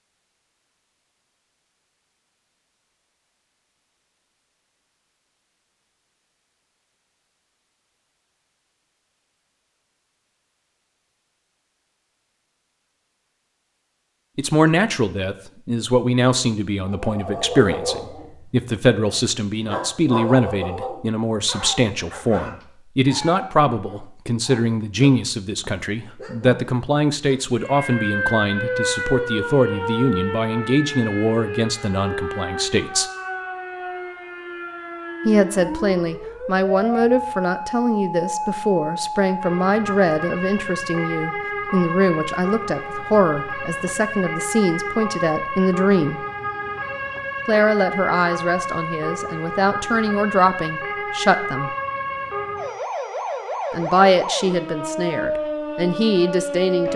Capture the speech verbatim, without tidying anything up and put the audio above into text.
Its more natural death is what we now seem to be on the point of experiencing, if the federal system be not speedily renovated in a more substantial form. It is not probable, considering the genius of this country, that the complying states would often be inclined to support the authority of the Union by engaging in a war against the non-complying states. He had said plainly, "My one motive for not telling you this before sprang from my dread of interesting you in the room which I looked at with horror as the second of the scenes pointed at in the dream." Clara let her eyes rest on his, and without turning or dropping, shut them. And by it she had been snared, and he, disdaining to